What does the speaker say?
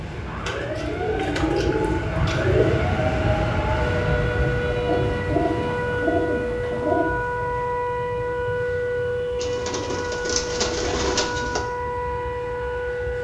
(no speech)